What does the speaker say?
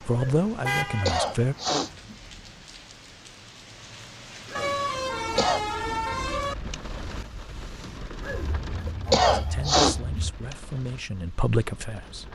Bravo, I recognize fair. Attend /reformation in public affairs.